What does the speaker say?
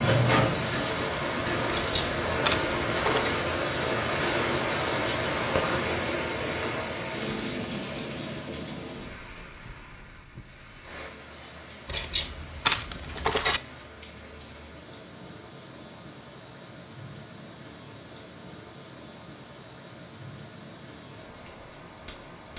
(no speech)